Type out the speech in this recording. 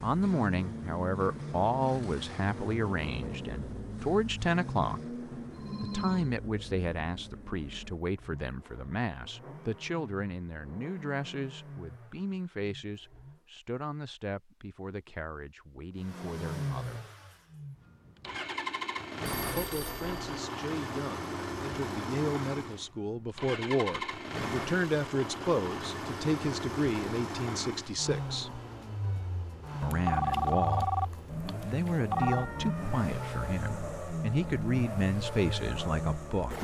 On the morning, however, all was happily arranged, and towards 10 o'clock, the time at which they had asked the priest to wait for them for the Mass, the children in their new dresses with beaming faces stood on the step before the carriage waiting for their mother. Corporal Francis J. Young entered the Yale Medical School before the war and returned after its close to take his degree in 1866. Moran and Wall, they were a deal too quiet for him, and he could read men's faces like a book.